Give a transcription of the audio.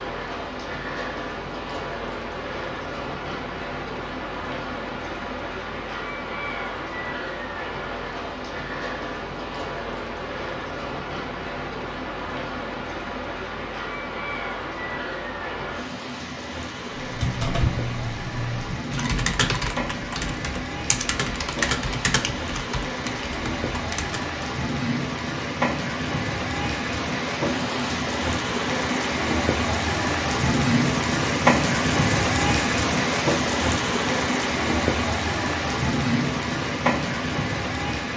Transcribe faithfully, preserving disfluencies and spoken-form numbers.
(no speech)